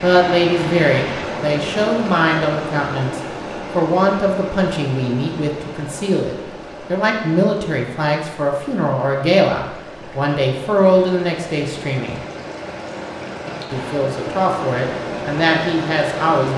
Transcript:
Ladies vary. They show mind on the countenance, for want of the punching we meet with to conceal it. They're like military flags for a funeral or a gala, one day furled and the next day streaming. He fills a trough for it, and that he has always